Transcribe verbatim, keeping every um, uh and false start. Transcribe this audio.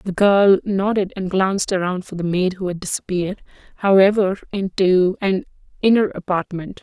The girl nodded and glanced around for the maid who had disappeared, however, into an inner apartment.